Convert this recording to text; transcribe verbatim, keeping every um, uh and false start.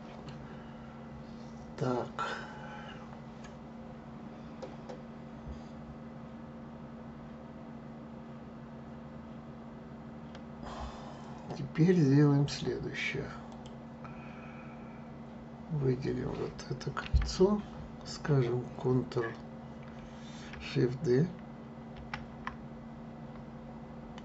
Так. Теперь сделаем следующее. Выделим вот это кольцо, скажем контур Shift D.